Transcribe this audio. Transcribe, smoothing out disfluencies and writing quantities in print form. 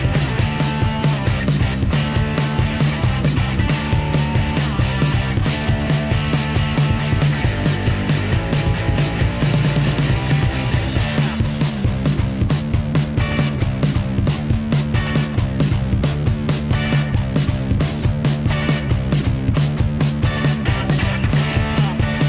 (no speech)